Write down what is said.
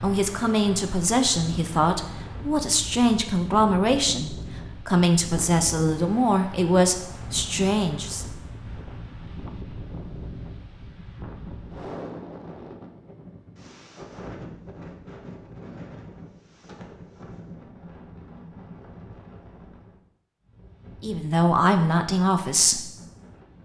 On his coming into possession, he thought, what a strange conglomeration. Coming to possess a little more, it was strange. Even though I'm not in office,